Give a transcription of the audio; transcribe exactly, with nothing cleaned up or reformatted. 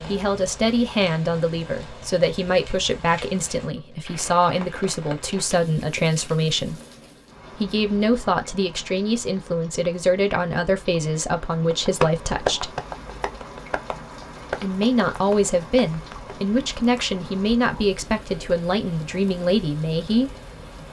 He held a steady hand on the lever, so that he might push it back instantly if he saw in the crucible too sudden a transformation. He gave no thought to the extraneous influence it exerted on other phases upon which his life touched. It may not always have been, in which connection he may not be expected to enlighten the dreaming lady, may he?